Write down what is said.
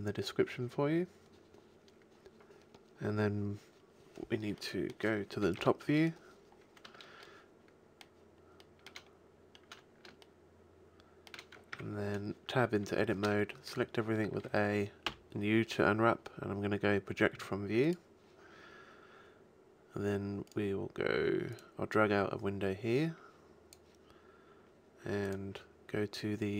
in the description for you. And then we need to go to the top view. And then tab into edit mode, select everything with A and U to unwrap, and I'm going to go project from view. And then we will go, I'll drag out a window here and go to the